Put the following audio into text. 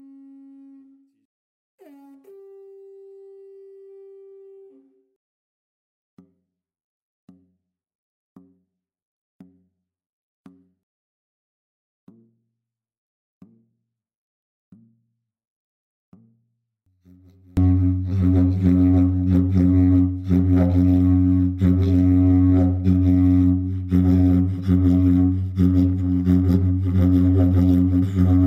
(no speech)